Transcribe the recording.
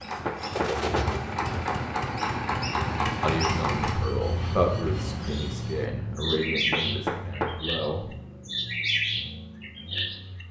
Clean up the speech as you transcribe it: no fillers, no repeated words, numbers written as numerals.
How do you summon Earl? Buff Roof's creamy skin, a radiant wind descent, glow.